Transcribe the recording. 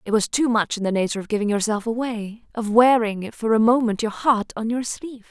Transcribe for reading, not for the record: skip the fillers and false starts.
It was too much in the nature of giving yourself away, of wearing, for a moment, your heart on your sleeve.